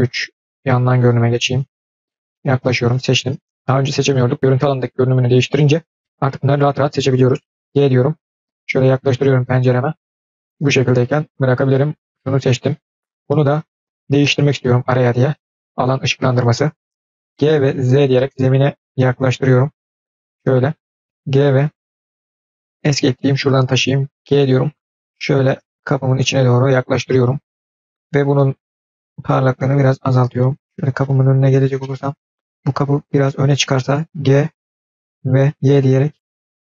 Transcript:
3. Yandan görünüme geçeyim. Yaklaşıyorum. Seçtim. Daha önce seçemiyorduk. Görüntü alanındaki görünümünü değiştirince artık bunları rahat rahat seçebiliyoruz. Y diyorum. Şöyle yaklaştırıyorum pencereme. Bu şekildeyken bırakabilirim. Şunu seçtim. Bunu da değiştirmek istiyorum araya diye. Alan ışıklandırması. G ve Z diyerek zemine yaklaştırıyorum. Şöyle. G ve eski ekleyeyim. Şuradan taşıyayım. G diyorum. Şöyle kapımın içine doğru yaklaştırıyorum. Ve bunun parlaklığını biraz azaltıyorum. Şöyle kapımın önüne gelecek olursam bu kapı biraz öne çıkarsa G ve Y diyerek